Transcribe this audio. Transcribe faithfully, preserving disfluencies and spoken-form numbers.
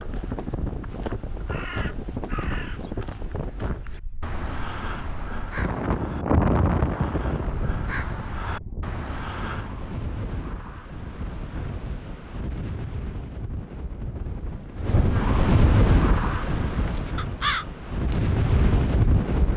(no speech)